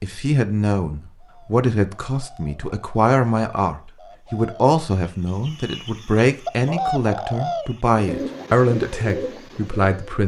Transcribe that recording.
If he had known what it had cost me to acquire my art, he would also have known that it would break any collector to buy it. "Ireland attack," replied the prince.